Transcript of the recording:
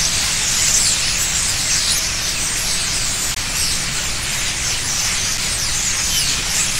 (no speech)